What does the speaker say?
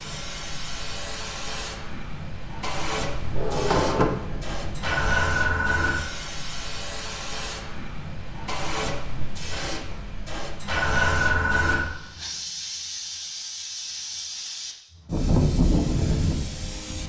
(no speech)